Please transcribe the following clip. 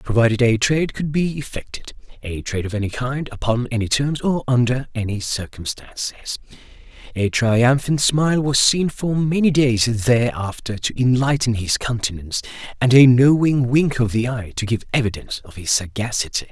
provided a trade could be effected, a trade of any kind, upon any terms, or under any circumstances. A triumphant smile was seen for many days thereafter to enlighten his countenance, and a knowing wink of the eye to give evidence of his sagacity.